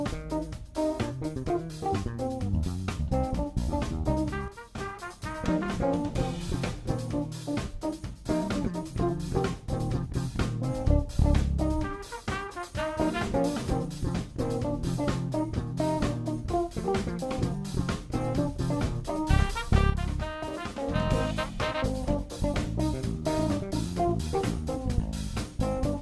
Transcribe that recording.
(no speech)